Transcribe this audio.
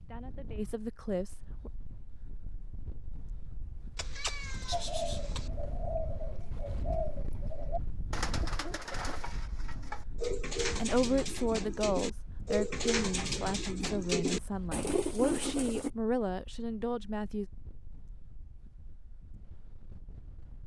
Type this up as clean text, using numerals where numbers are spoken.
Down at the base of the cliffs. And over it soar the gulls, their wings flashing silver in the sunlight. What if she, Marilla, should indulge Matthew's